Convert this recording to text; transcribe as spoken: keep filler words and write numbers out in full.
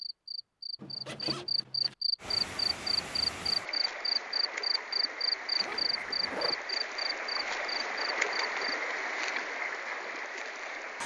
(no speech)